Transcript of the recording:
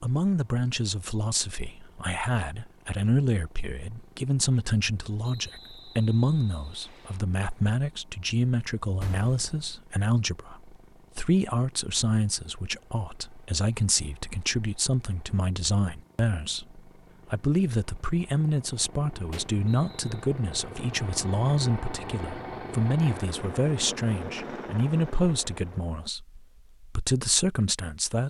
Among the branches of philosophy, I had, at an earlier period, given some attention to logic, and among those, of the mathematics to geometrical analysis and algebra, 3 arts or sciences which ought, as I conceive, to contribute something to my design. Theirs. I believe that the preeminence of Sparta was due not to the goodness of each of its laws in particular, for many of these were very strange, and even opposed to good morals, but to the circumstance that,